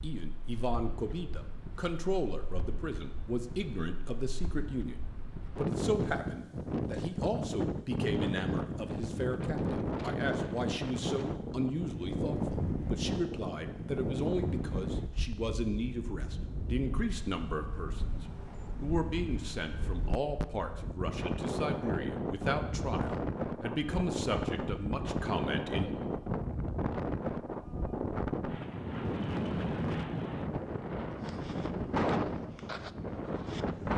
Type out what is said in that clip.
Even Ivan Kobita, controller of the prison, was ignorant of the secret union. But it so happened that he also became enamored of his fair captain. I asked why she was so unusually thoughtful, but she replied that it was only because she was in need of rest. The increased number of persons who were being sent from all parts of Russia to Siberia without trial had become the subject of much comment in